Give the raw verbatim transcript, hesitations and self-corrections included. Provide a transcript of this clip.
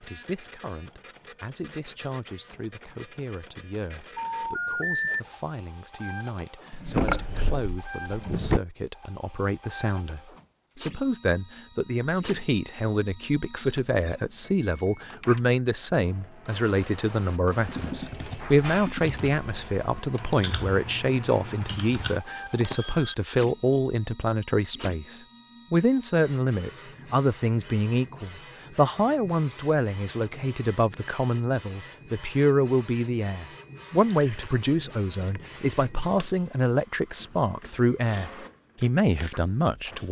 It is this current, as it discharges through the coherer to the Earth, that causes the filings to unite so as to close the local circuit and operate the sounder. Suppose then that the amount of heat held in a cubic foot of air at sea level remained the same as related to the number of atoms. We have now traced the atmosphere up to the point where it shades off into the ether that is supposed to fill all interplanetary space. Within certain limits, other things being equal, the higher one's dwelling is located above the common level, the purer will be the air. One way to produce ozone is by passing an electric spark through air. He may have done much towards